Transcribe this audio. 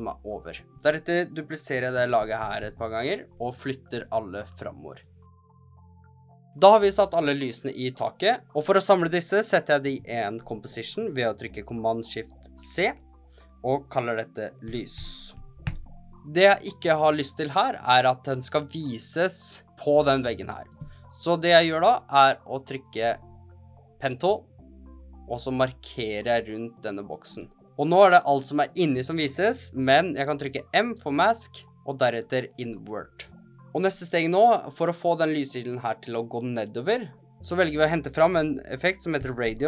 som er over. Deretter dupliserer jeg det laget her et par ganger, og flytter alle fremover. Da har vi satt alle lysene i taket, og for å samle disse setter jeg de i en composition ved å trykke Command-Shift-C, og kaller dette lys. Det jeg ikke har lyst til her, er at den skal vises på den veggen her. Så det jeg gjør da, er å trykke Pen-tool, og så markerer jeg rundt denne boksen. Og nå er det alt som er inni som vises, men jeg kan trykke M for mask, og deretter invert. Og neste steg nå, for å få den lyskilden her til å gå nedover, så velger vi å hente fram en effekt som heter radio,